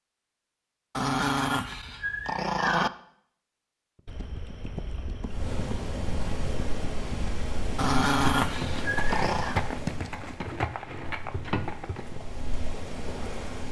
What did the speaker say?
(no speech)